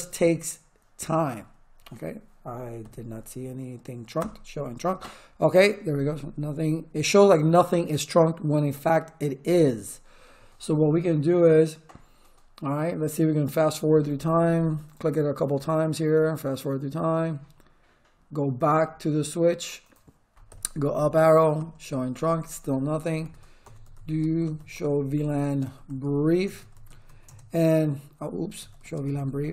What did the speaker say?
takes time. Okay, I did not see anything trunked, showing trunk. Okay, there we go. Nothing. It shows like nothing is trunked when in fact it is. So what we can do is, all right, let's see if we can fast forward through time. Click it a couple times here. Fast forward through time. Go back to the switch. Go up arrow, showing trunk, still nothing. Do show VLAN brief. And, oh, oops, show VLAN brief.